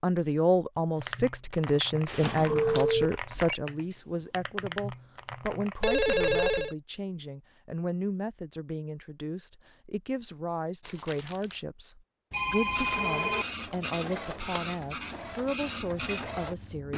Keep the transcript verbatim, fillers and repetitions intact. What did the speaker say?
under the old, almost fixed conditions in agriculture, such a lease was equitable. But when prices are rapidly changing and when new methods are being introduced, it gives rise to great hardships. Goods become, and are looked upon as, durable sources of a serious